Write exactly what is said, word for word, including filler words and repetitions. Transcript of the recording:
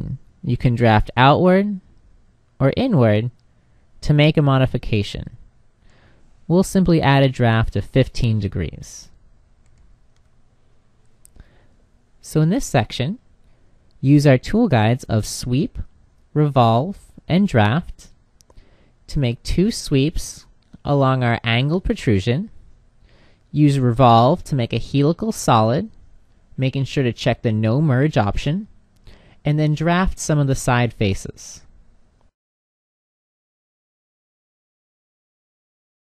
You can draft outward or inward to make a modification. We'll simply add a draft of fifteen degrees. So in this section, use our tool guides of sweep, revolve, and draft to make two sweeps along our angled protrusion. Use revolve to make a helical solid, making sure to check the no merge option, and then draft some of the side faces.